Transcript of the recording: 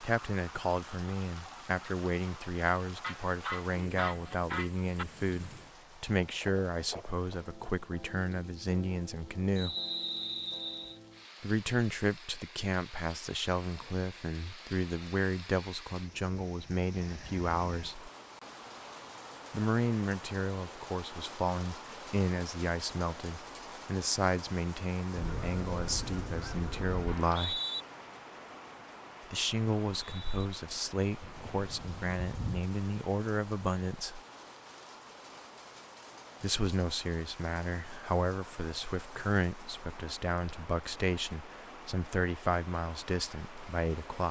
Captain had called for me, and after waiting 3 hours, departed for Wrangell without leaving any food, to make sure, I suppose, of a quick return of his Indians and canoe. The return trip to the camp past the shelving cliff and through the weary Devil's Club jungle was made in a few hours. The marine material, of course, was falling in as the ice melted, and the sides maintained an angle as steep as the material would lie. The shingle was composed of slate, quartz, and granite, named in the order of abundance. This was no serious matter, however, for the swift current swept us down to Buck Station, some 35 miles distant, by 8 o'clock.